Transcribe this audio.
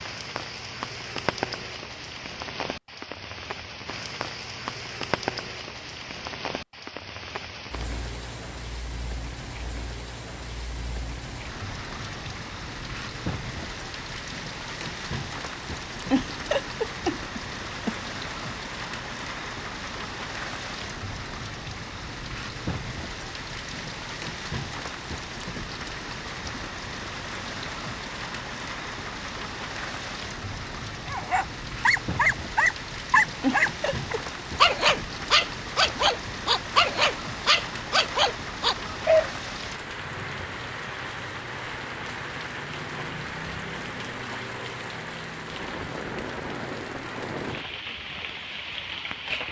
(no speech)